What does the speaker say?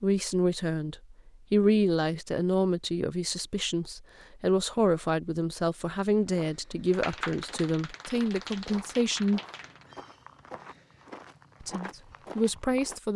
Reason returned. He realized the enormity of his suspicions, and was horrified with himself for having dared to give utterance to them. Obtain the compensation. He was praised for